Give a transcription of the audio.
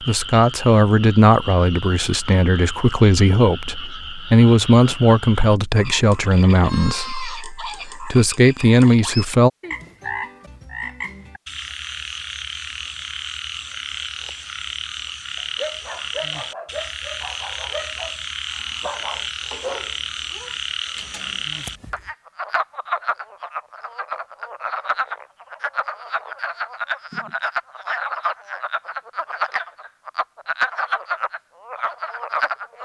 The Scots, however, did not rally to Bruce's standard as quickly as he hoped, and he was once more compelled to take shelter in the mountains. To escape the enemies who fell